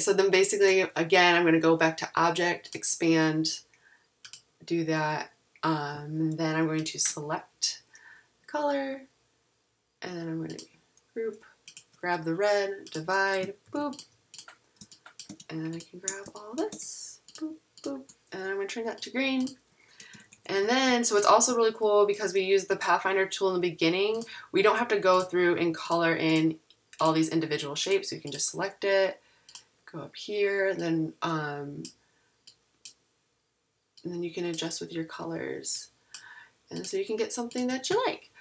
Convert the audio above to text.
So then basically, again, I'm going to go back to Object, Expand, do that. Then I'm going to select color, and then I'm going to group, grab the red, divide, boop, and then I can grab all this, boop, boop, and I'm going to turn that to green. And then, so it's also really cool because we use the Pathfinder tool in the beginning. We don't have to go through and color in all these individual shapes. We can just select it, go up here, then you can adjust with your colors. And so you can get something that you like.